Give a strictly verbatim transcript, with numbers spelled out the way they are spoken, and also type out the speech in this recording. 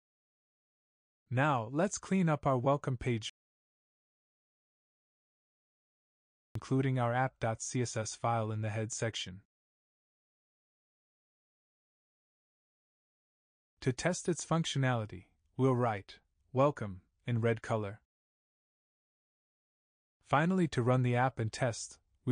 Now, let's clean up our welcome page, including our app.css file in the head section. To test its functionality, we'll write "Welcome" in red color. Finally, to run the app and test,